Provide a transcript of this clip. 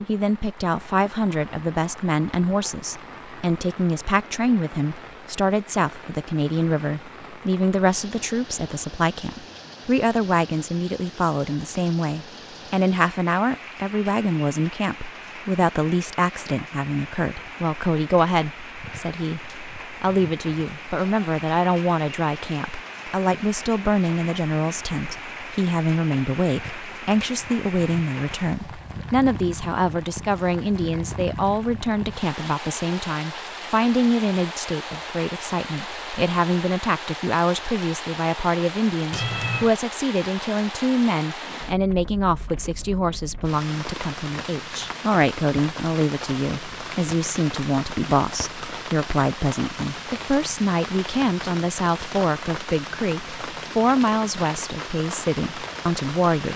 He then picked out 500 of the best men and horses, and taking his pack train with him, started south for the Canadian River, leaving the rest of the troops at the supply camp. 3 other wagons immediately followed in the same way, and in half an hour, every wagon was in camp, without the least accident having occurred. "Well, Cody, go ahead," said he. "I'll leave it to you, but remember that I don't want a dry camp." A light was still burning in the general's tent, he having remained awake, anxiously awaiting their return. None of these, however, discovering Indians, they all returned to camp about the same time, finding it in a state of great excitement, it having been attacked a few hours previously by a party of Indians, who had succeeded in killing 2 men and in making off with 60 horses belonging to Company H. "All right, Cody, I'll leave it to you, as you seem to want to be boss," he replied presently. The first night we camped on the South Fork of Big Creek, 4 miles west of Hays City. Mounted warriors